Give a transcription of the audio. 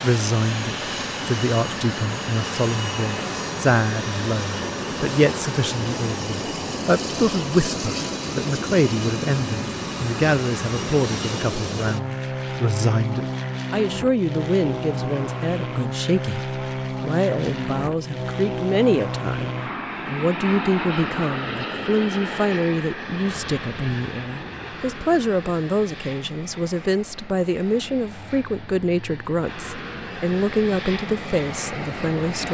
"Resigned it," said the Archdeacon in a solemn voice, sad and low, but yet sufficiently audible. A sort of whisper that Macready would have envied, and the galleries have applauded with a couple of rounds. "Resigned it." "I assure you the wind gives one's head a good shaking. My old boughs have creaked many a time. And what do you think will become of the flimsy finery that you stick up in the air?" His pleasure upon those occasions was evinced by the emission of frequent good-natured grunts, in looking up into the face of the friendly stranger.